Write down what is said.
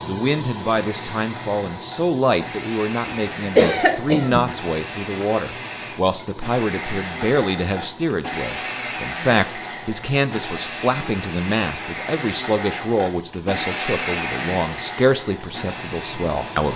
The wind had by this time fallen so light that we were not making above 3 knots way through the water, whilst the pirate appeared barely to have steerage way. In fact, his canvas was flapping to the mast with every sluggish roll which the vessel took over the long, scarcely perceptible swell. However,